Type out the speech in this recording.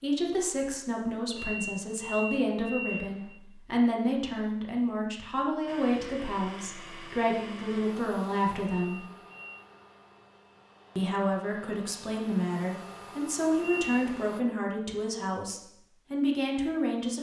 Each of the 6 snub-nosed princesses held the end of a ribbon, and then they turned and marched haughtily away to the palace, dragging the little girl after them. He, however, could explain the matter, and so he returned broken-hearted to his house, and began to arrange his